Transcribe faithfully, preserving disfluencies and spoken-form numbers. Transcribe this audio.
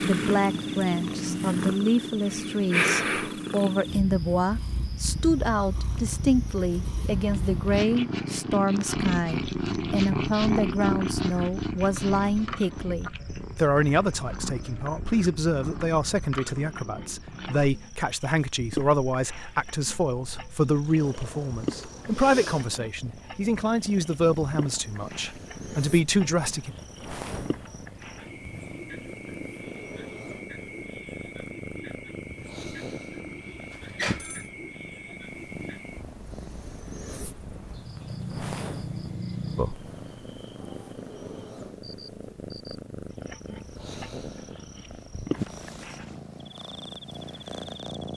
the black branches of the leafless trees over in the Bois stood out distinctly against the grey storm sky, and upon the ground snow was lying thickly. If there are any other types taking part, please observe that they are secondary to the acrobats. They catch the handkerchiefs or otherwise act as foils for the real performers. In private conversation, he's inclined to use the verbal hammers too much, and to be too drastic in